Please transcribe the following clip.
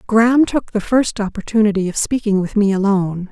Graham took the first opportunity of speaking with me alone.